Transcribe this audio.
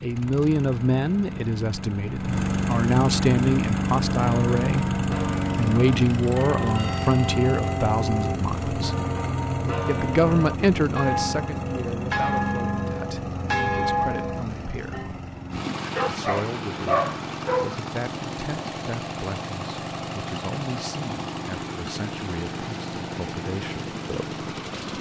1 million of men, it is estimated, are now standing in hostile array and waging war along the frontier of thousands of miles. Yet the government entered on its second year without a floating debt, and its credit unpaired. Soiled with love, was it that content that blackness, which is only seen after a century of constant cultivation?